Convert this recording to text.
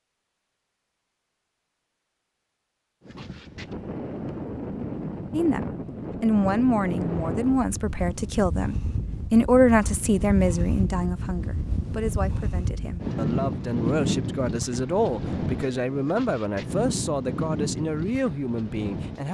seen them, and one morning more than once prepared to kill them, in order not to see their misery in dying of hunger. But his wife prevented him. I loved and worshipped goddesses at all, because I remember when I first saw the goddess in a real human being and